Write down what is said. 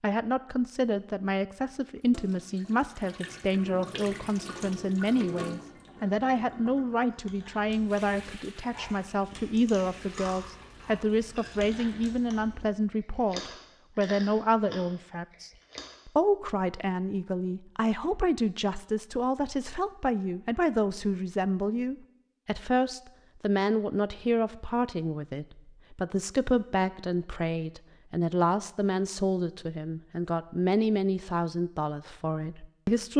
I had not considered that my excessive intimacy must have its danger of ill consequence in many ways, and that I had no right to be trying whether I could attach myself to either of the girls, at the risk of raising even an unpleasant report, were there no other ill effects. "Oh," cried Anne eagerly, "I hope I do justice to all that is felt by you, and by those who resemble you." At first the man would not hear of parting with it, but the skipper begged and prayed, and at last the man sold it to him, and got many $1,000 for it. The history